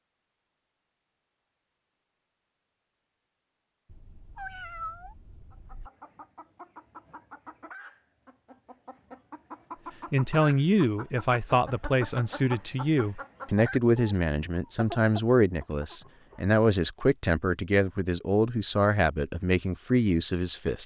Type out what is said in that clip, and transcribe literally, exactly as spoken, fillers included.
In telling you if I thought the place unsuited to you. Connected with his management sometimes worried Nicholas, and that was his quick temper together with his old hussar habit of making free use of his fists.